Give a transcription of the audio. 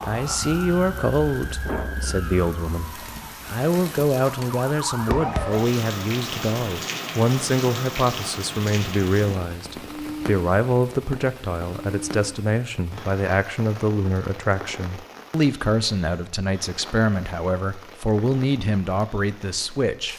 I see you are cold, said the old woman. I will go out and gather some wood, for we have used it all. One single hypothesis remained to be realized: the arrival of the projectile at its destination by the action of the lunar attraction. Leave Carson out of tonight's experiment, however, for we'll need him to operate this switch,